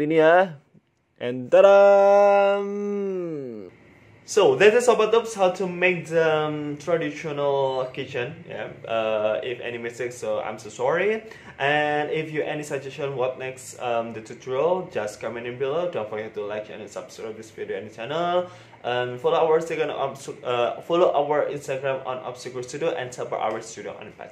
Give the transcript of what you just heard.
Ini ya. And ta-da! So that is about how to make the traditional kitchen. Yeah. If any mistakes, so I'm so sorry. And if you any suggestion what next the tutorial, just comment in below. Don't forget to like and subscribe this video and the channel. Follow our Instagram on Obscure Studio and support our studio on Patreon.